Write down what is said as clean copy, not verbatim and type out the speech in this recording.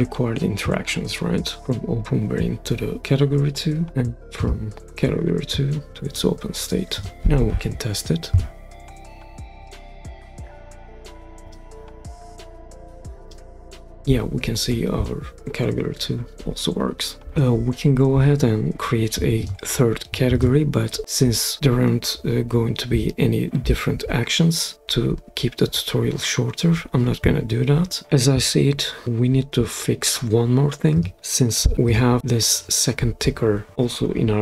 required interactions, right? From open brain to the category 2 and from category 2 to its open state. Now we can test it. Yeah, we can see our category 2 also works. We can go ahead and create a third category, but since there aren't going to be any different actions to keep the tutorial shorter, I'm not gonna do that. As I see it, we need to fix one more thing. Since we have this second ticker also in our